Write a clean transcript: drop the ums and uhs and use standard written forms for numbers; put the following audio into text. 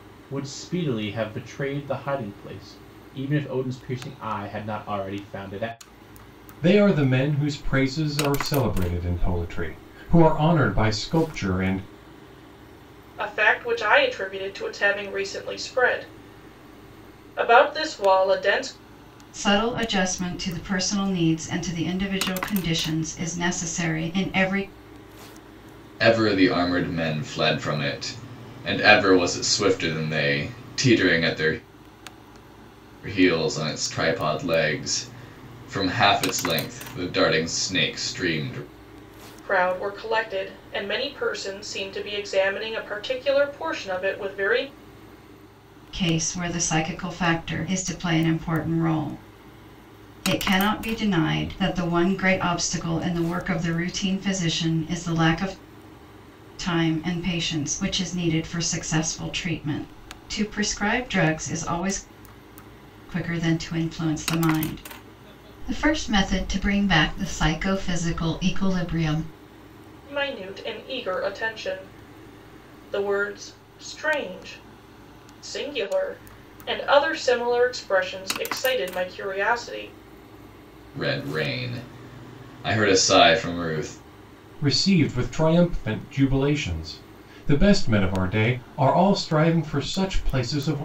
would speedily have betrayed the hiding place, even if Odin's piercing eye had not already found it out. They are the men whose praises are celebrated in poetry, who are honored by sculpture and... A fact which I attributed to its having recently spread. About this wall, a dense... Subtle adjustment to the personal needs and to the individual conditions is necessary in every... Ever the armored men fled from it, and ever was it swifter than they, teetering at their heels on its tripod legs. From half its length, the darting snake streamed. Crowd were collected, and many persons seemed to be examining a particular portion of it with very... case where the psychical factor is to play an important role. It cannot be denied that the one great obstacle in the work of the routine physician is the lack of time and patience which is needed for successful treatment. To prescribe drugs is always quicker than to influence the mind. The first method to bring back the psychophysical equilibrium. Minute and eager attention. The words strange, singular, and other similar expressions excited my curiosity. Red rain. I heard a sigh from Ruth. Received with triumphant jubilations. The best men of our day are all striving for such places of